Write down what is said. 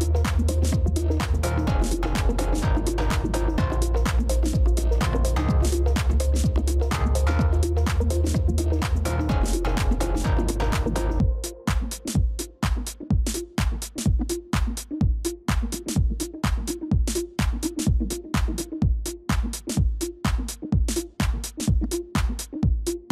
(no speech)